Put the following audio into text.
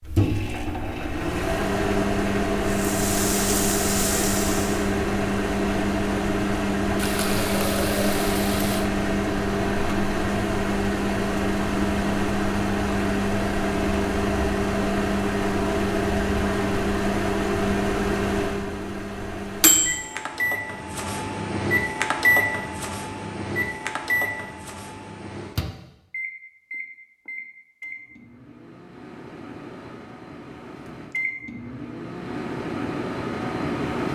(no speech)